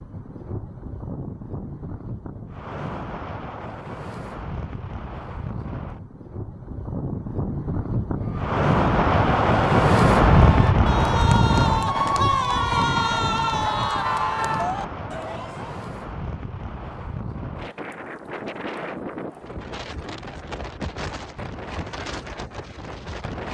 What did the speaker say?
(no speech)